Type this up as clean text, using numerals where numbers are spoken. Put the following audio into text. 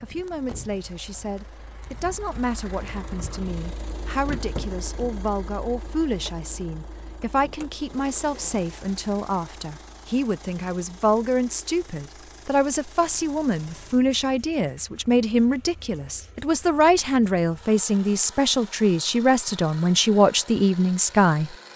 A few moments later she said, "It does not matter what happens to me, how ridiculous or vulgar or foolish I seem, if I can keep myself safe until after. He would think I was vulgar and stupid, that I was a fussy woman with foolish ideas, which made him ridiculous." It was the right-hand rail facing these special trees she rested on when she watched the evening sky.